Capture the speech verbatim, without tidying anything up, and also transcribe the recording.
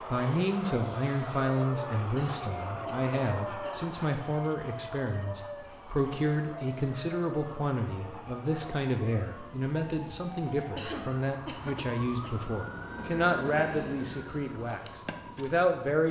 By means of iron filings and brimstone, I have, since my former experiments, procured a considerable quantity of this kind of air in a method something different from that which I used before. It cannot rapidly secrete wax. Without very